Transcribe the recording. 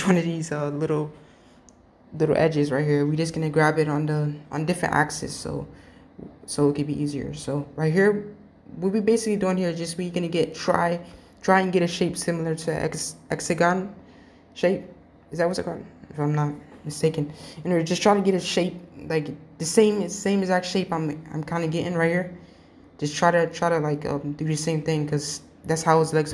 one of these little edges right here. We're just gonna grab it on different axes so it could be easier. So right here, what we're basically doing here is just we're gonna try and get a shape similar to hexagon shape. Is that what's it called? If I'm not mistaken. And we're just trying to get a shape like the same exact shape I'm kind of getting right here. Just try to like do the same thing, because that's how his legs